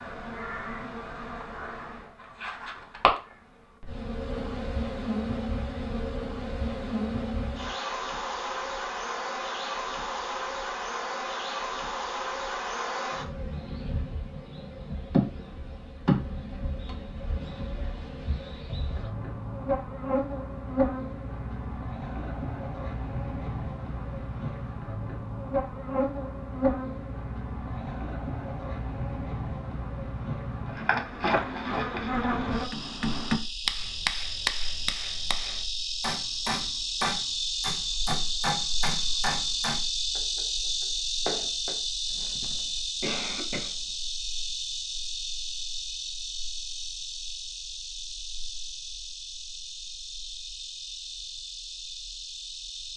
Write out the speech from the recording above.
(no speech)